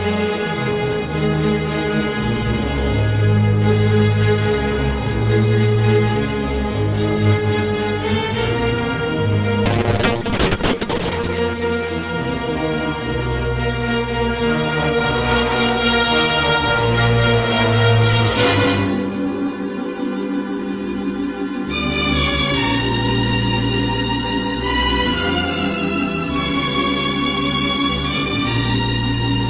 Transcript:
(no speech)